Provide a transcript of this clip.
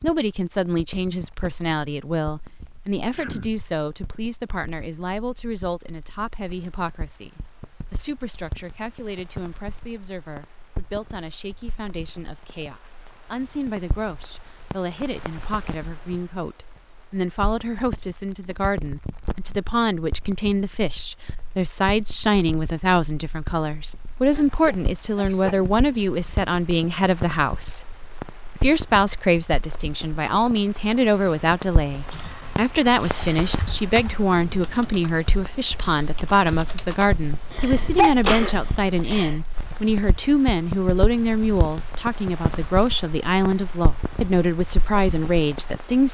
Nobody can suddenly change his personality at will, and the effort to do so to please the partner is liable to result in a top-heavy hypocrisy, a superstructure calculated to impress the observer but built on a shaky foundation of chaos. Unseen by the Groac'h, Bella hid it in a pocket of her green coat, and then followed her hostess into the garden and to the pond which contained the fish, their sides shining with 1,000 different colors. What is important is to learn whether one of you is set on being head of the house. If your spouse craves that distinction, by all means hand it over without delay. After that was finished, she begged Houarn to accompany her to a fish pond at the bottom of the garden. He was sitting on a bench outside an inn when he heard 2 men who were loading their mules talking about the Groac'h of the island of Lo. He had noted with surprise and rage that things